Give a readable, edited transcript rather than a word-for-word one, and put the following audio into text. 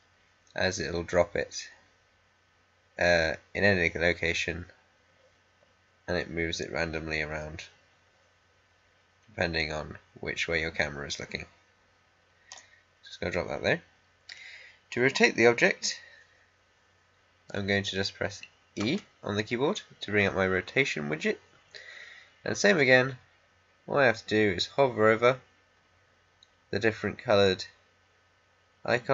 as it'll drop it in any location, and it moves it randomly around depending on which way your camera is looking. Just going to drop that there. To rotate the object, I'm going to just press E on the keyboard to bring up my rotation widget, and same again, all I have to do is hover over the different coloured icons